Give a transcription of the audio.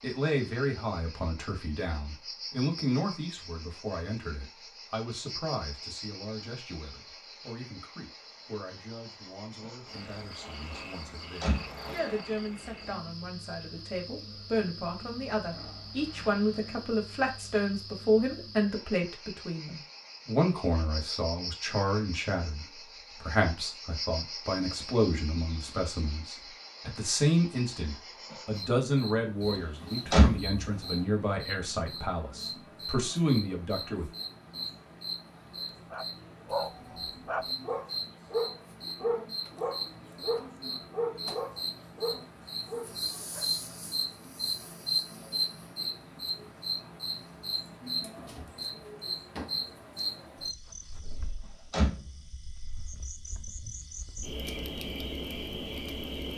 It lay very high upon a turfy down, and looking northeastward before I entered it, I was surprised to see a large estuary, or even creek, where I judged Wandsworth and Battersea must once have been. Here the Germans sat down on one side of the table, Bonaparte on the other, each one with a couple of flat stones before him and the plate between them. One corner I saw was charred and shattered, perhaps, I thought, by an explosion among the specimens. At the same instant, a dozen red warriors leaped from the entrance of a nearby airside palace, pursuing the abductor with...